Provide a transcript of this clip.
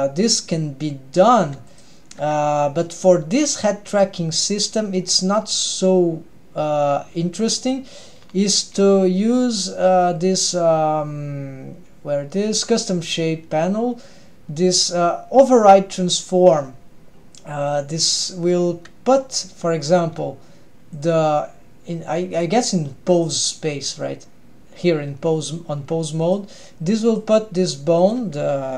this can be done, but for this head tracking system it's not so interesting, is to use this where it is custom shape panel, this override transform. This will put, for example, I guess in pose space, right here in pose, on pose mode, this will put this bone, the